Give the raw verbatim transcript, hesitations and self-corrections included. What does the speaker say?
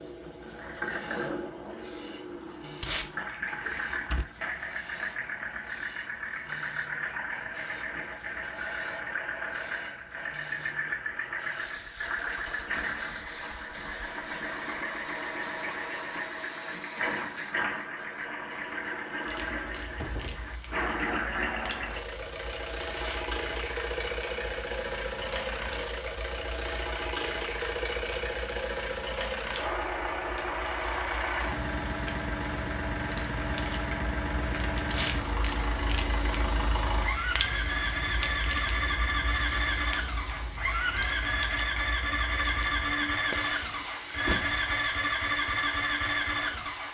(no speech)